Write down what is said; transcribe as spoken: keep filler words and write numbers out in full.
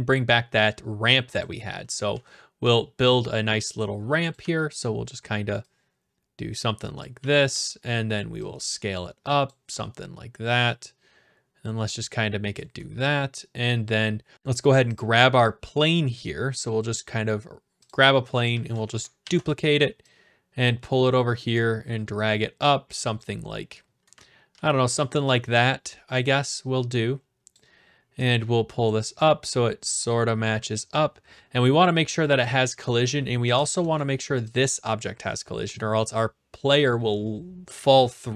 bring back that ramp that we had. So we'll build a nice little ramp here. So we'll just kind of do something like this, and then we will scale it up, something like that. And let's just kind of make it do that. And then let's go ahead and grab our plane here. So we'll just kind of grab a plane and we'll just duplicate it and pull it over here and drag it up, something like, I don't know, something like that, I guess we'll do. And we'll pull this up so it sort of matches up. And we want to make sure that it has collision. And we also want to make sure this object has collision, or else our player will fall through